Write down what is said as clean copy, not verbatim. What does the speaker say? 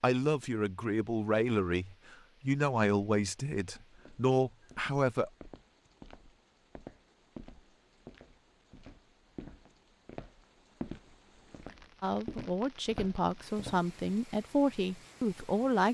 I love your agreeable raillery. You know I always did. Nor, however... or chickenpox or something at 40, or like